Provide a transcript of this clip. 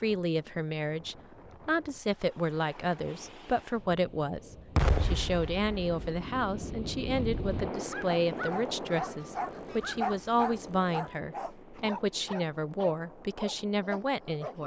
freely of her marriage, not as if it were like others, but for what it was. She showed Annie over the house, and she ended with a display of the rich dresses which he was always buying her, and which she never wore, because she never went anywhere.